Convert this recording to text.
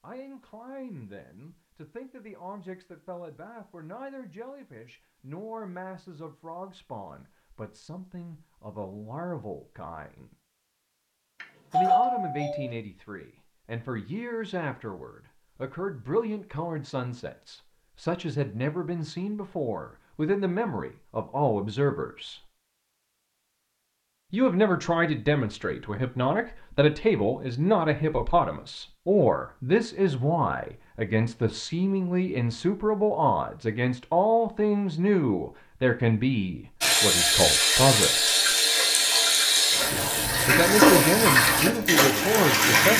I incline, then, to think that the objects that fell at Bath were neither jellyfish nor masses of frog spawn, but something of a larval kind. In the autumn of 1883, and for years afterward, occurred brilliant colored sunsets, such as had never been seen before within the memory of all observers. You have never tried to demonstrate to a hypnotic that a table is not a hippopotamus, or this is why, against the seemingly insuperable odds against all things new, there can be what is called progress. But that Mr. Jennings beautifully records the